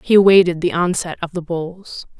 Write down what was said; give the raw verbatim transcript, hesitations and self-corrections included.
He awaited the onset of the bulls.